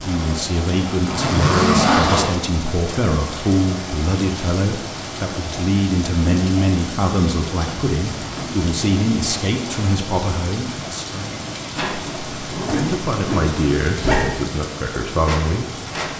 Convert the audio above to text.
Is a vagrant, hilarious, devastating corker, a full-blooded fellow that would lead into many, many fathoms of black pudding. You will see him escape from his proper home. Depend upon it, my dear, said Mrs. Nutcracker solemnly,